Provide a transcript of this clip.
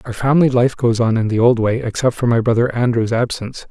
Our family life goes on in the old way, except for my brother Andrew's absence.